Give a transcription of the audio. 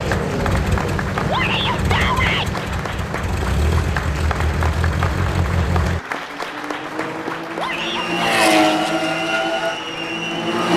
What are you doing? What are you doing?